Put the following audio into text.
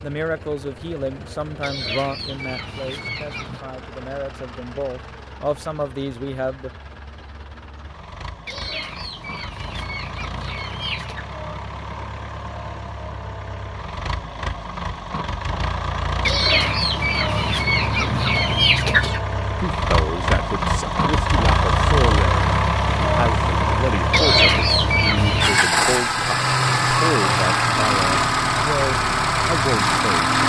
The miracles of healing sometimes wrought in that place testify to the merits of them both. Of some of these we have I won't say